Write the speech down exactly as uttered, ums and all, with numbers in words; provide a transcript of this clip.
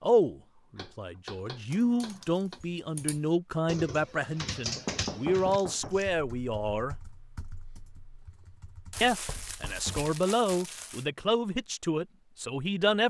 "Oh," replied George, "you don't be under no kind of apprehension. We're all square, we are." "Yeah, and a score below, with a clove hitched to it, so he done everything."